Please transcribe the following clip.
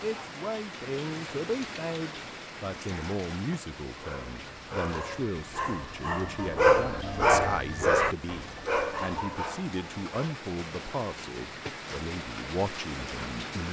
It's waiting to be fed. But in a more musical tone than the shrill screech in which he had begun. Disguised as to be, and he proceeded to unfold the parcel, the lady watching him